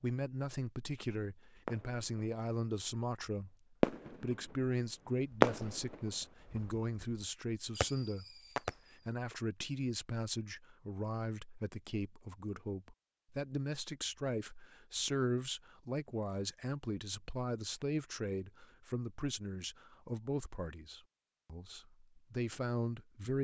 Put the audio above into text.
We met nothing particular in passing the island of Sumatra, but experienced great death and sickness in going through the Straits of Sunda, and after a tedious passage arrived at the Cape of Good Hope. That domestic strife serves likewise amply to supply the slave trade from the prisoners of both parties. They found very